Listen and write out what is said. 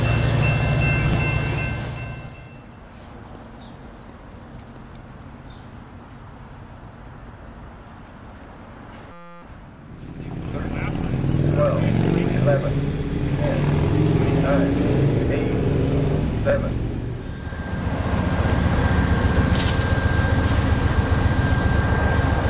(no speech)